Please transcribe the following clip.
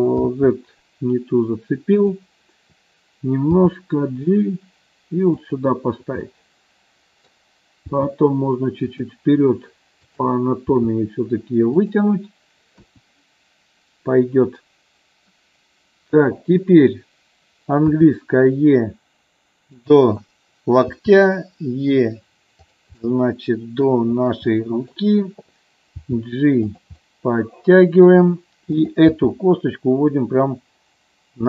Z не ту зацепил, немножко G и вот сюда поставить. Потом можно чуть-чуть вперед по анатомии все-таки ее вытянуть. Пойдет. Так, теперь английское Е до локтя, Е значит до нашей руки, G подтягиваем и эту косточку уводим прям